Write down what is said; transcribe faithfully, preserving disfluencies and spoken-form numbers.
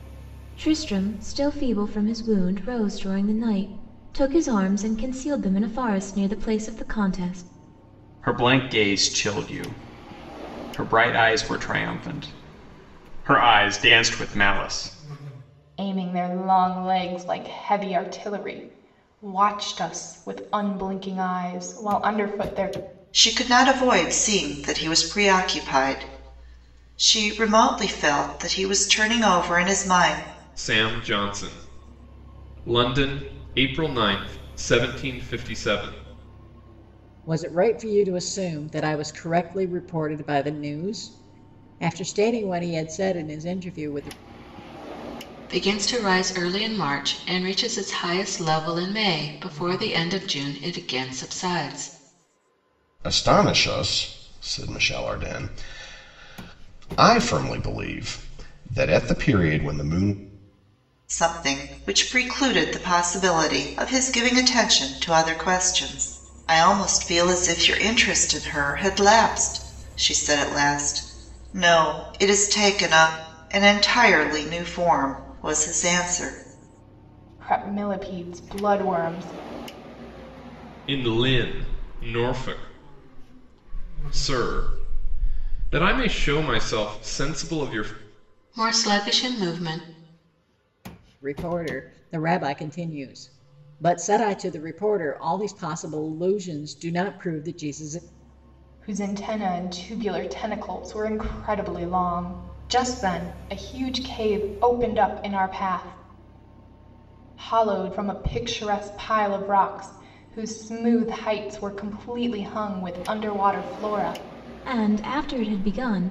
Tristram, still feeble from his wound, rose during the night, took his arms and concealed them in a forest near the place of the contest. Her blank gaze chilled you. Her bright eyes were triumphant. Her eyes danced with malice. Aiming their long legs like heavy artillery, watched us with unblinking eyes, while underfoot their... She could not avoid seeing that he was preoccupied. She remotely felt that he was turning over in his mind. Sam Johnson. London, April ninth, seventeen fifty-seven. Was it right for you to assume that I was correctly reported by the news? After stating what he had said in his interview with the... Begins to rise early in March and reaches its highest level in May. Before the end of June, it again subsides. Astonish us, said Michel Ardan. I firmly believe that at the period when the moon... Something which precluded the possibility of his giving attention to other questions. I almost feel as if your interest in her had lapsed, she said at last. No, it has taken up an entirely new form, was his answer. Crap millipedes, bloodworms. In Lynn, Norfolk. Sir, that I may show myself sensible of your... More sluggish in movement. Reporter, the rabbi continues. But said I to the reporter, all these possible allusions do not prove that Jesus... Whose antennae and tubular tentacles were incredibly long. Just then, a huge cave opened up in our path, hollowed from a picturesque pile of rocks, whose smooth heights were completely hung with underwater flora. And after it had begun,